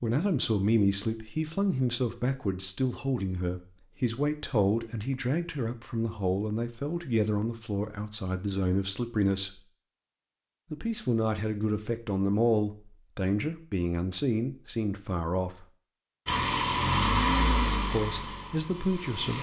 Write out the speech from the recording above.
When Adam saw Mimi slip, he flung himself backwards, still holding her. His weight told, and he dragged her up from the hole, and they fell together on the floor outside the zone of slipperiness. The peaceful night had a good effect on them all. Danger, being unseen, seemed far off. Of course, as the purchaser